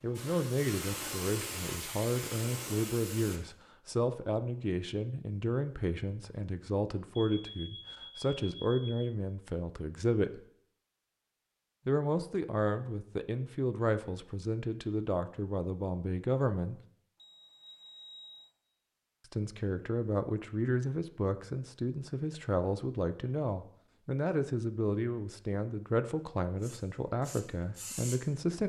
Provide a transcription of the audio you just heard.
There was no negative exploration that was hard, earnest labor of years, self-abnegation, enduring patience, and exalted fortitude, such as ordinary men fail to exhibit. They were mostly armed with the Enfield rifles presented to the doctor by the Bombay government. Instance character about which readers of his books and students of his travels would like to know, and that is his ability to withstand the dreadful climate of Central Africa and the consistent